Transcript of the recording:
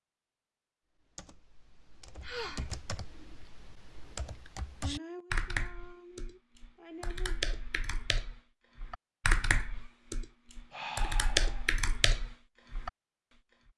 (no speech)